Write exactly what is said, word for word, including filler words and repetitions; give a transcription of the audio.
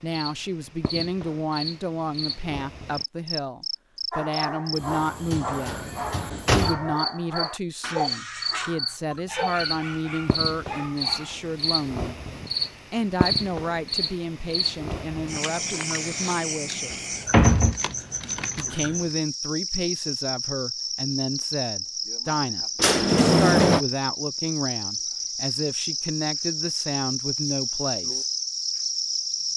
Now she was beginning to wind along the path up the hill, but Adam would not move yet. He would not meet her too soon. He had set his heart on meeting her in this assured lonely. And I've no right to be impatient and interrupting her with my wishes. He came within three paces of her and then said, Dinah. She started without looking round, as if she connected the sound with no place.